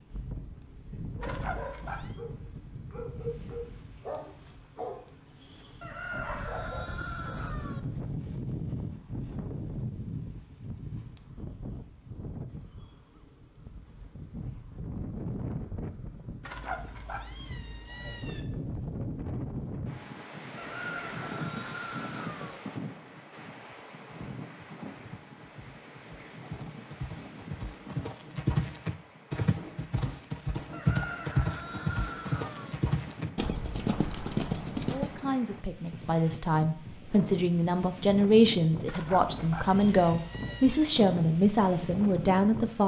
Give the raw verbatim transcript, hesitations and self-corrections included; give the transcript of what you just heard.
Of picnics by this time, considering the number of generations it had watched them come and go. Missus Sherman and Miss Allison were down at the farm